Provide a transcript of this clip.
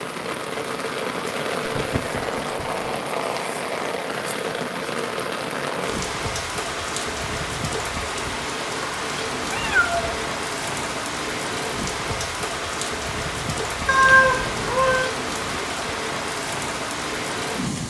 (no speech)